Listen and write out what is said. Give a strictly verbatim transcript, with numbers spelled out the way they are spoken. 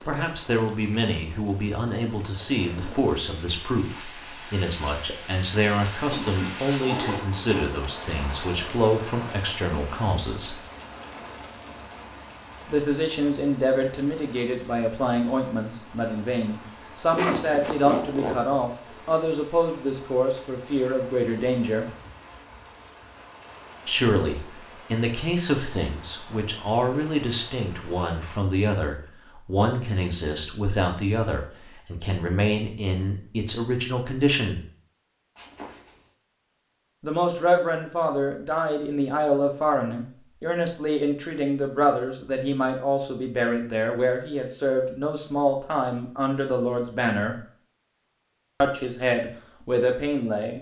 Perhaps there will be many who will be unable to see the force of this proof, inasmuch as they are accustomed only to consider those things which flow from external causes. The physicians endeavored to mitigate it by applying ointments, but in vain. Some said it ought to be cut off, others opposed this course for fear of greater danger. Surely, in the case of things which are really distinct one from the other, one can exist without the other, and can remain in its original condition. The most reverend father died in the Isle of Farne, earnestly entreating the brothers that he might also be buried there, where he had served no small time under the Lord's banner. Touch his head with a pain lay,